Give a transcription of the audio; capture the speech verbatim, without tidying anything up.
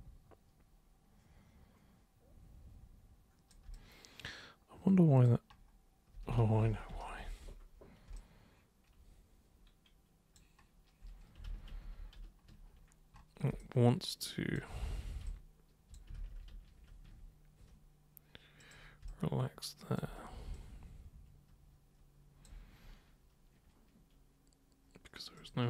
I wonder why that... Oh, I know why. It wants to relax there. Because there is no